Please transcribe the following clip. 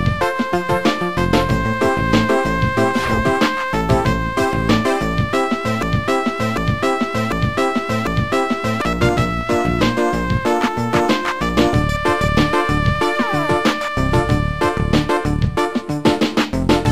(no speech)